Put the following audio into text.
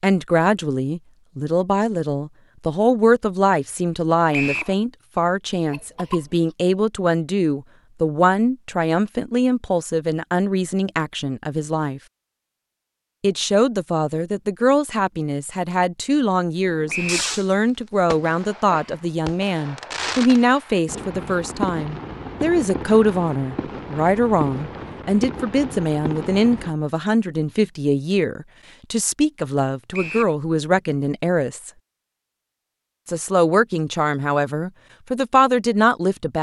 And gradually, little by little, the whole worth of life seemed to lie in the faint, far chance of his being able to undo the one triumphantly impulsive and unreasoning action of his life. It showed the father that the girl's happiness had had 2 long years in which to learn to grow round the thought of the young man, whom he now faced for the first time. There is a code of honor, right or wrong, and it forbids a man with an income of $150 a year to speak of love to a girl who is reckoned an heiress. It's a slow-working charm, however, for the father did not lift a bat